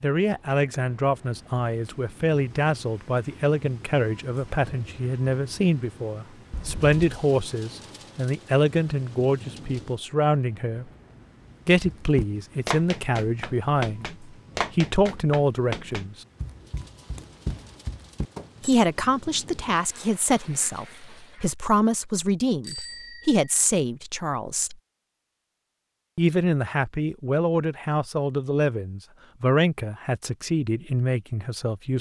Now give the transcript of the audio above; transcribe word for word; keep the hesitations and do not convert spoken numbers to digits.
Darya Alexandrovna's eyes were fairly dazzled by the elegant carriage of a pattern she had never seen before, splendid horses, and the elegant and gorgeous people surrounding her. "Get it, please, it's in the carriage behind." He talked in all directions. He had accomplished the task he had set himself. His promise was redeemed. He had saved Charles. Even in the happy, well-ordered household of the Levins, Varenka had succeeded in making herself useful.